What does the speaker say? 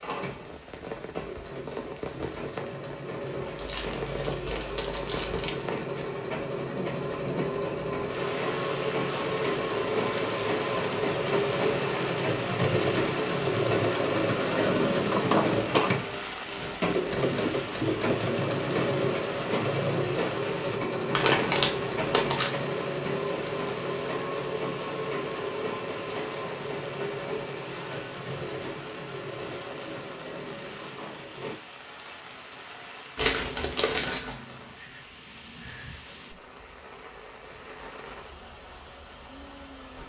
(no speech)